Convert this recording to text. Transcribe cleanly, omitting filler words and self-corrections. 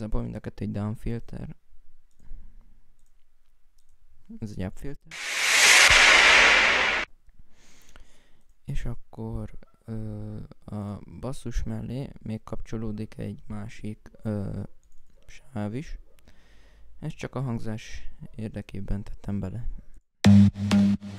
Igazából mind a kettő egy down filter. Ez egy up filter. És akkor a basszus mellé még kapcsolódik egy másik sáv is. Ezt csak a hangzás érdekében tettem bele.